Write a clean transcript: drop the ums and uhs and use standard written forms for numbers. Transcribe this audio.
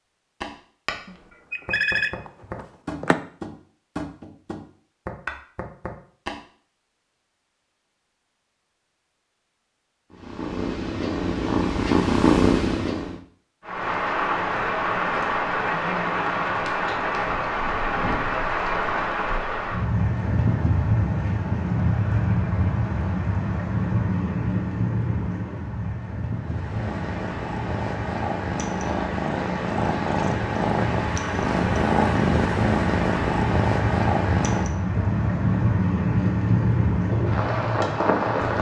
(no speech)